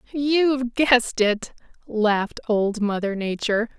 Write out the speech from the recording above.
"You've guessed it," laughed Old Mother Nature.